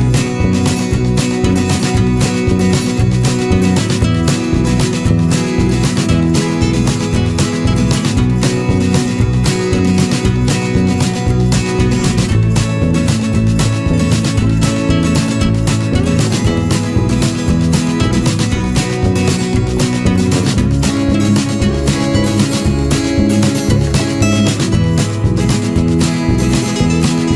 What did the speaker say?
(no speech)